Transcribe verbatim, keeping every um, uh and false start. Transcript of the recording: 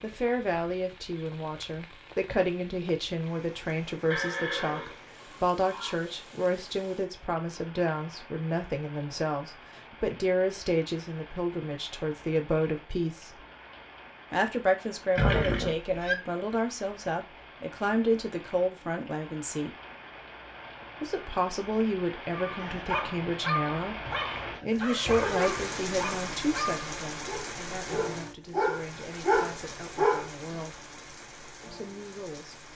The fair valley of dew and water, the cutting into Hitchin where the train traverses the chalk, Baldock Church, Royston with its promise of downs, were nothing in themselves, but dear as stages in the pilgrimage towards the abode of peace. After breakfast, Grandmother and Jake and I bundled ourselves up and climbed into the cold front wagon seat. Was it possible he would ever come to think Cambridge narrow? In his short life, if he had known two such events, and that was enough to disarrange any class of outlook on the world. Some new rules,